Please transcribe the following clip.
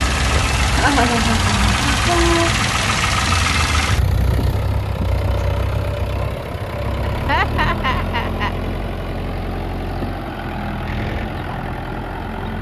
(no speech)